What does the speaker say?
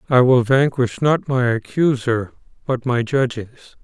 I will vanquish not my accuser, but my judges.